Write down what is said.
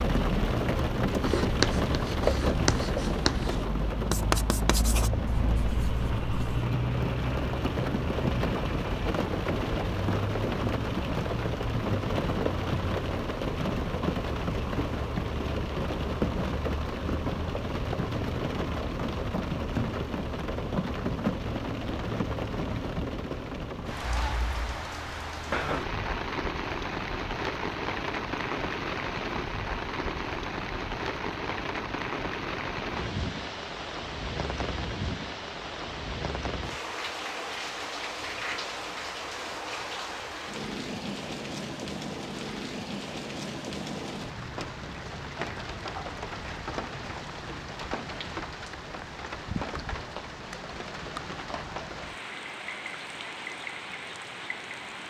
(no speech)